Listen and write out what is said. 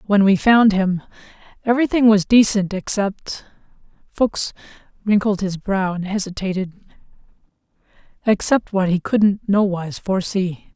when we found him, everything was decent except... Fuchs wrinkled his brow and hesitated. Except what he couldn't nowise foresee.